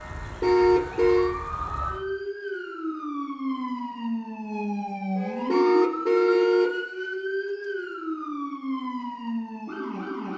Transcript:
(no speech)